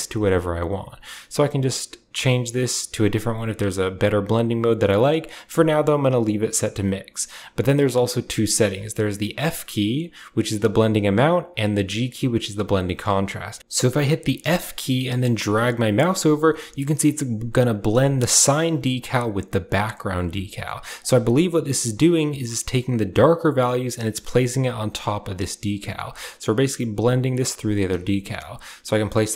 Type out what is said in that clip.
to whatever I want. So I can just change this to a different one if there's a better blending mode that I like. For now though, I'm going to leave it set to mix. But then there's also two settings. There's the F key, which is the blending amount, and the G key, which is the blending contrast. So if I hit the F key and then drag my mouse over, you can see it's going to blend the sign decal with the background decal. So I believe what this is doing is it's taking the darker values and it's placing it on top of this decal. So we're basically blending this through the other decal. So I can place